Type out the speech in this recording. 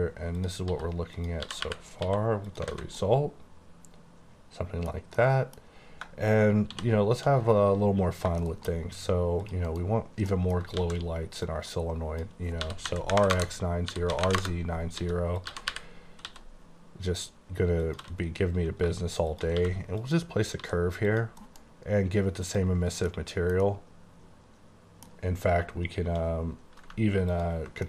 And this is what we're looking at so far with our result, something like that. And let's have a little more fun with things. So we want even more glowy lights in our solenoid. So RX90, RZ90, just gonna be giving me the business all day. And we'll just place a curve here and give it the same emissive material. In fact, we can even